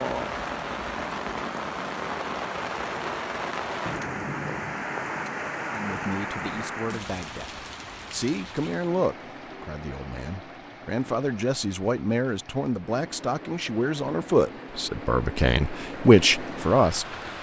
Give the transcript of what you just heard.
With me to the eastward of Baghdad. See, come here and look, cried the old man. Grandfather Jesse's white mare has torn the black stocking she wears on her foot, said Barbicane, which, for us,